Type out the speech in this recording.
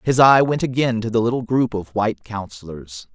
His eye went again to the little group of white counselors.